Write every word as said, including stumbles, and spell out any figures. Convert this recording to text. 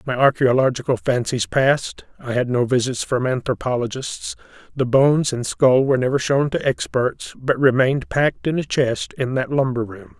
My archaeological fancies passed. I had no visits from anthropologists. The bones and skull were never shown to experts, but remained packed in a chest in that lumber room.